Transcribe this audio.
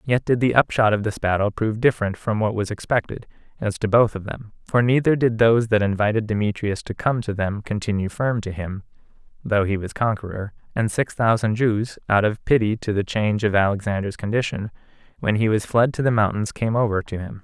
Yet did the upshot of this battle prove different from what was expected, as to both of them. For neither did those that invited Demetrius to come to them continue firm to him, though he was conqueror, and 6,000 Jews, out of pity to the change of Alexander's condition, when he was fled to the mountains, came over to him.